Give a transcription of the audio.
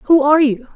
Who are you?